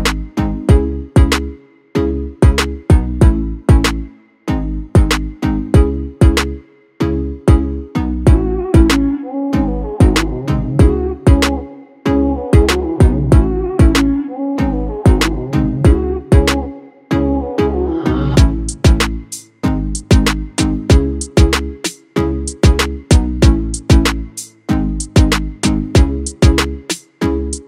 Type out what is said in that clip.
(no speech)